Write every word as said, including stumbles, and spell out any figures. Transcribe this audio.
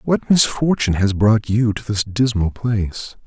What misfortune has brought you to this dismal place?